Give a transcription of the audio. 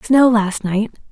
Snow last night.